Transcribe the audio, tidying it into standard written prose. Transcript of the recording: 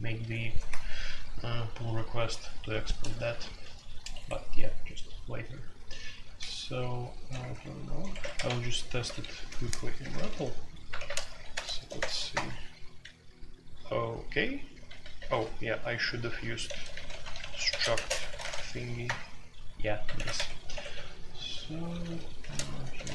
make the pull request to export that. But yeah, just later. So I will just test it quickly in REPL. So let's see. Okay. Oh yeah, I should have used struct thingy. Yeah, nice. So